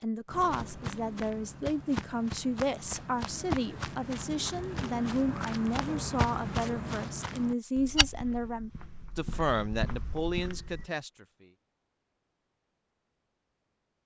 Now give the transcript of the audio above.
And the cause is that there is lately come to this our city a physician than whom I never saw a better versed in diseases and their remedies. Affirm that Napoleon's catastrophe